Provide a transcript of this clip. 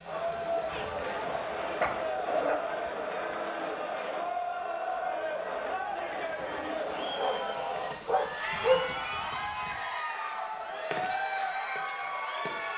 (no speech)